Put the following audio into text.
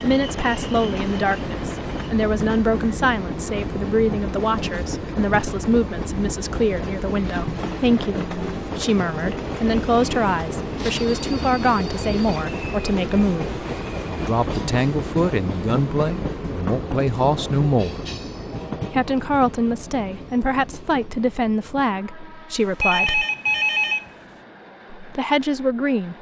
Minutes passed slowly in the darkness, and there was an unbroken silence save for the breathing of the watchers and the restless movements of Mrs. Clear near the window. "Thank you," she murmured, and then closed her eyes, for she was too far gone to say more or to make a move. "Drop the tanglefoot and the gunplay, and won't play hoss no more." "Captain Carleton must stay, and perhaps fight to defend the flag," she replied. The hedges were green,